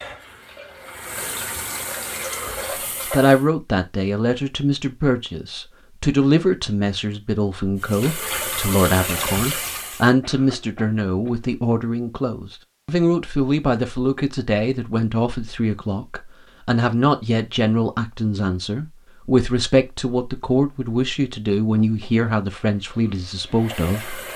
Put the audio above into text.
that I wrote that day a letter to Mr. Burgess to deliver to Messrs. Biddulph & Co., to Lord Abercorn, and to Mr. Durno with the order enclosed. Having wrote fully by the felucca today that went off at 3 o'clock, and have not yet General Acton's answer, with respect to what the court would wish you to do when you hear how the French fleet is disposed of,